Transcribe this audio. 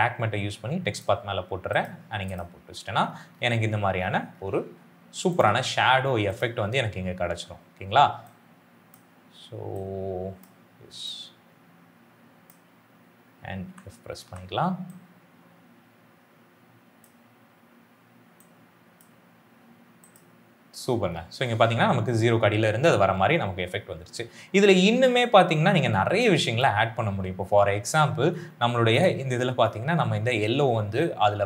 ஆக் மெட்டை யூஸ் பண்ணி டெக்ஸ்ட் பாத் மேலே போட்டுறேன். நான் இங்கே நான் போட்டு வச்சிட்டேன்னா எனக்கு இந்த மாதிரியான ஒரு சூப்பரான ஷேடோ எஃபெக்ட் வந்து எனக்கு இங்கே கிடச்சிரும். ஓகேங்களா? So yes and F press பண்ணிக்கலாம். சூப்பருங்க. ஸோ இங்கே பார்த்தீங்கன்னா நமக்கு 0 அடியில் இருந்து அது வர மாதிரி நமக்கு எஃபெக்ட் வந்துருச்சு. இதில் இன்னுமே பார்த்தீங்கன்னா நீங்கள் நிறைய விஷயங்களை ஆட் பண்ண முடியும். இப்போ ஃபார் எக்ஸாம்பிள் நம்மளுடைய இந்த இதில் பார்த்தீங்கன்னா நம்ம இந்த எல்லோ வந்து அதில்